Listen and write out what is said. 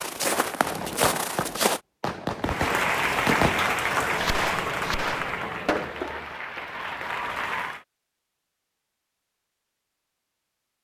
(no speech)